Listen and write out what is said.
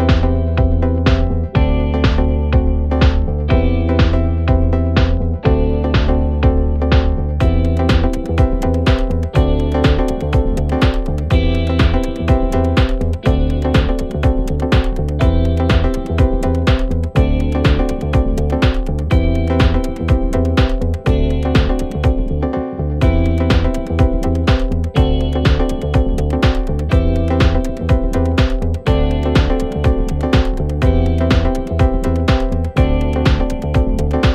(no speech)